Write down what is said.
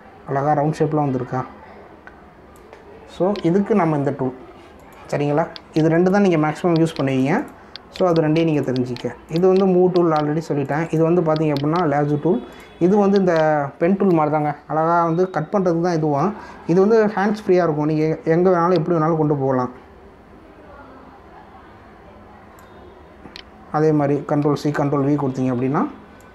அழகாக ரவுண்ட் ஷேப்பில் வந்திருக்கா. ஸோ இதுக்கு நம்ம இந்த டூல் சரிங்களா, இது 2 தான் நீங்கள் மேக்ஸிமம் யூஸ் பண்ணுவீங்க. ஸோ அது 2ஐயும் நீங்கள் தெரிஞ்சிக்க. இது வந்து மூவ் டூல் ஆல்ரெடி சொல்லிட்டேன். இது வந்து பார்த்திங்க அப்படின்னா லேசோ டூல். இது வந்து இந்த பென் டூல் மாதிரி தாங்க, அழகாக வந்து கட் பண்ணுறதுக்கு தான் இதுவும். இது வந்து ஹேண்ட்ஸ் ஃப்ரீயாக இருக்கும், நீங்கள் எங்கே வேணாலும் எப்படி வேணாலும் கொண்டு போகலாம். அதே மாதிரி Ctrl+C Ctrl+V கொடுத்தீங்க அப்படின்னா